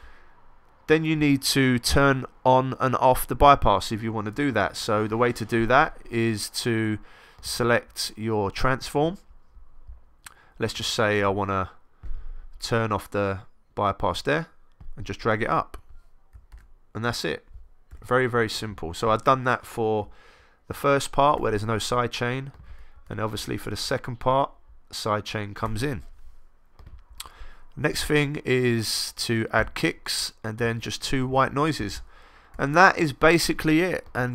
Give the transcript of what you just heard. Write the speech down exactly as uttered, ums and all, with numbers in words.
then you need to turn on and off the bypass if you want to do that. So the way to do that is to select your transform. Let's just say I want to turn off the bypass there and just drag it up, and that's it. Very very simple. So I've done that for the first part where there's no sidechain, and obviously for the second part, sidechain comes in. Next thing is to add kicks and then just two white noises, and that is basically it. And